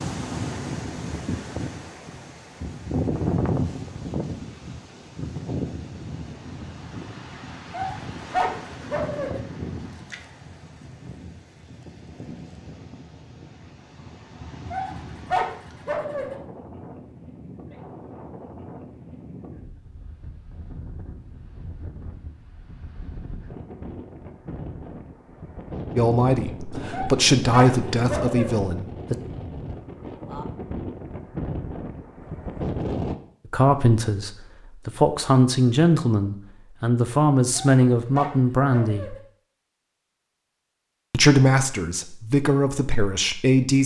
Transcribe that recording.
The Almighty, but should die the death of a villain. The carpenters, the fox-hunting gentleman, and the farmers smelling of mutton brandy. Richard Masters, Vicar of the Parish, A.D.